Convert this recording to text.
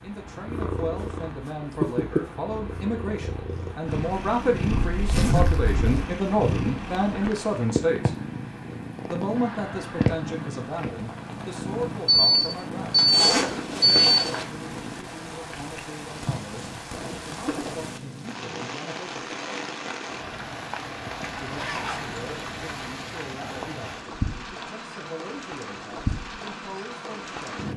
In the train of wealth and demand for labor followed immigration and the more rapid increase in population in the northern than in the southern states. The moment that this pretension is abandoned, the sword will fall from our grasp.